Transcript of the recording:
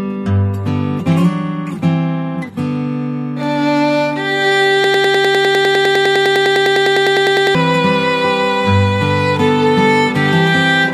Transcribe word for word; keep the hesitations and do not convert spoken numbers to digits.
(no speech)